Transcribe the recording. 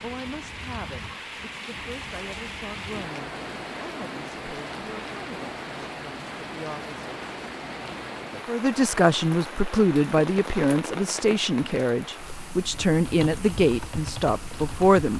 Oh, I must have it. It's the first I ever saw growing. I hadn't supposed you were part of that first class of the officer. Further discussion was precluded by the appearance of a station carriage, which turned in at the gate and stopped before them.